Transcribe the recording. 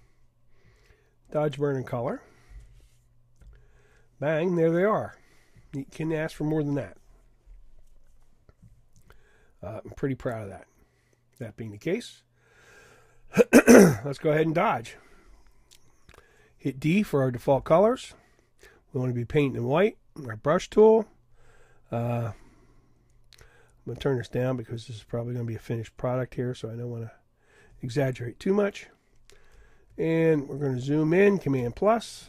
Dodge Burn and Color. Bang, there they are. You couldn't ask for more than that. I'm pretty proud of that. That being the case, let's go ahead and dodge. Hit D for our default colors. We want to be painting in white. Our brush tool. I'm going to turn this down because this is probably going to be a finished product here, so I don't want to exaggerate too much. And we're going to zoom in, Command plus.